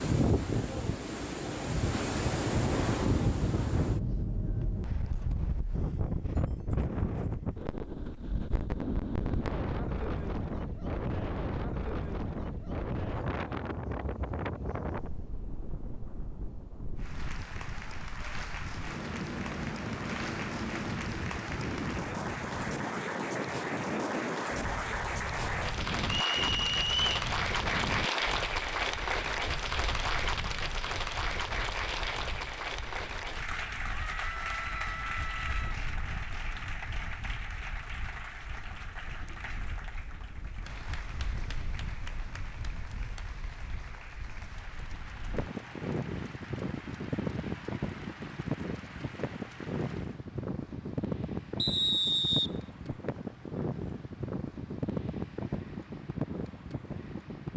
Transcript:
(no speech)